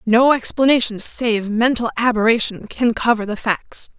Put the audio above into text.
No explanation save mental aberration can cover the facts.